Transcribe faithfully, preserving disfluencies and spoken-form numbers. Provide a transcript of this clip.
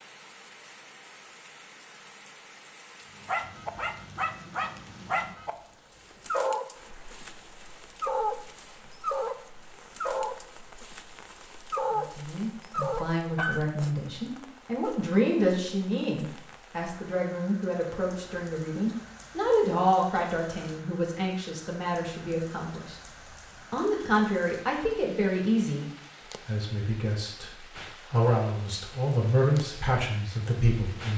Complying with the recommendation. And what dream does she mean? Asked the dragoon who had approached during the reading. Not at all, cried D'Artagnan, who was anxious the matter should be accomplished. On the contrary, I think it very easy. As may be guessed, aroused all the murderous passions of the people in